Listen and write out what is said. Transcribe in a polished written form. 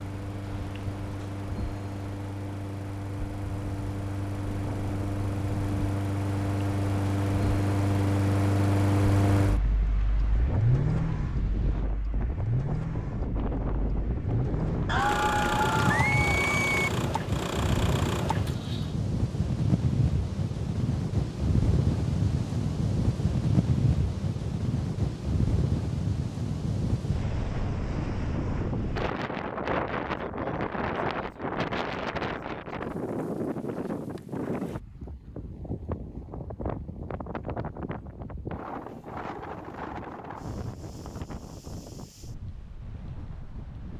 (no speech)